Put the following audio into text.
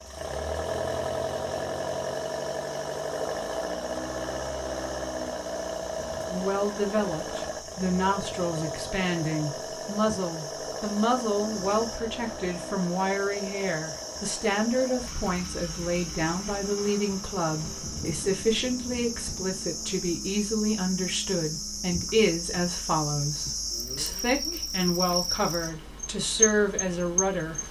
Well developed, the nostrils expanding. Muzzle. The muzzle well protected from wiry hair. The standard of points as laid down by the leading club is sufficiently explicit to be easily understood and is as follows. Thick and well covered to serve as a rudder